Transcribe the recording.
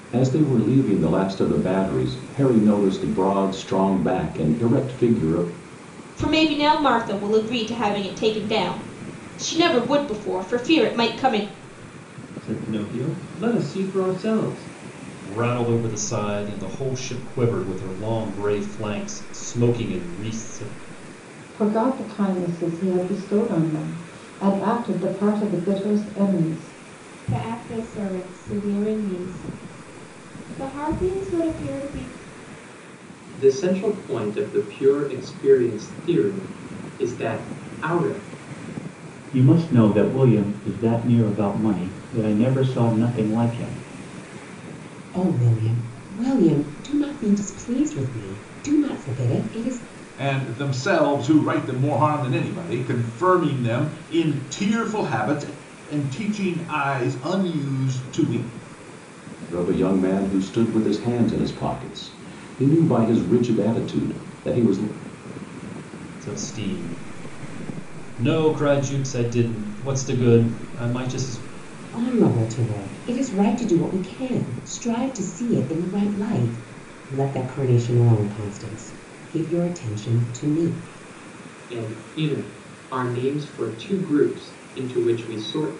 As they were leaving the last of the batteries, Harry noticed the broad, strong back and erect figure of... For maybe now Martha will agree to having it taken down. She never would before, for fear it might come in... Said Pinocchio. Let us see for ourselves. Rattled over the side, and the whole ship quivered with her long gray flanks, smoking in wreaths. Forgot the kindnesses he had bestowed on them, and acted the part of the bitterest enemies. To act as servants, severe enemies. The Harpies would appear to be... The central point of the pure experience theory is that aura. You must know that William is that near about money that I never saw nothing like him. Oh, William, do not be displeased with me. Do not forget it. It is... And themselves, who write them more harm than anybody, confirming them in tearful habits and teaching eyes unused to weep. Of a young man who stood with his hands in his pockets. He knew by his rigid attitude that he was... So Steve. No, cried Jukes, I didn't. What's the good? I might just... Honorable to work. It is right to do what we can. Strive to see it in the right light. Let that coronation alone, Constance. Give your attention to me. And inner are names for two groups into which we sort